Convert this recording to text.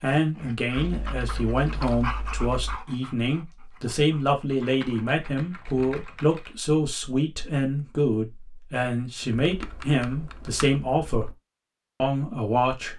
And again, as he went home towards evening, the same lovely lady met him who looked so sweet and good, and she made him the same offer: a watch